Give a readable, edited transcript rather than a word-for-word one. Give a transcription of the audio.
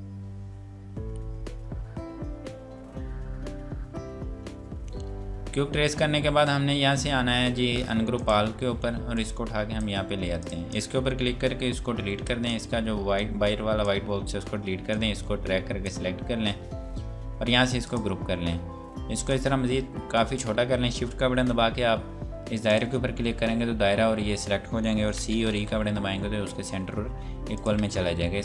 Cube trace करने के बाद हमने यहाँ से आना है जी अनग्रुप ऑल के ऊपर और इसको उठा के हम यहाँ पे ले आते हैं। इसके ऊपर क्लिक करके इसको डिलीट कर दें। इसका जो बाहर वाला वाइट बॉक्स है उसको डिलीट कर दें। इसको ड्रैग करके सिलेक्ट कर लें और यहाँ से इसको ग्रुप कर लें। इसको इस तरह मज़ीद काफ़ी छोटा कर लें। शिफ्ट का बटन दबा के आप इस दायरे के ऊपर क्लिक करेंगे तो दायरा और ये सिलेक्ट हो जाएंगे और सी और ई का बटन दबाएंगे तो उसके सेंटर और इक्वल में चला जाएगा।